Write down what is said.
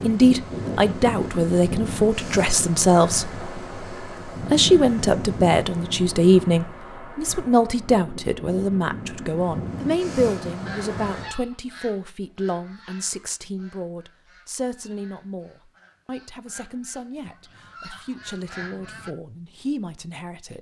Indeed, I doubt whether they can afford to dress themselves. As she went up to bed on the Tuesday evening, Miss Macnulty doubted whether the match would go on. The main building was about 24 feet long and 16 broad, certainly not more. Might have a second son yet, a future little Lord Fawn, and he might inherit it.